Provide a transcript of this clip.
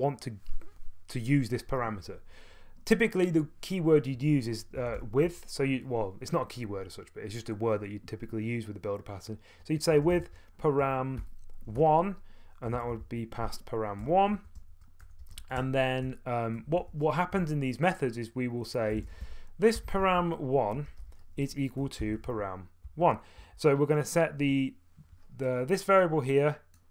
want to use this parameter. Typically, the keyword you'd use is with. So well, it's not a keyword as such, but it's just a word that you typically use with the builder pattern. So you'd say with param1, and that would be past param1. And then what happens in these methods is we will say this param1 is equal to param1. So we're going to set this variable here